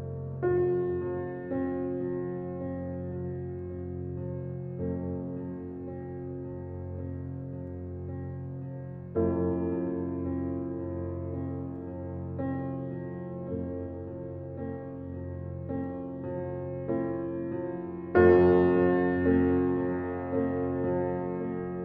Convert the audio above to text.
(no speech)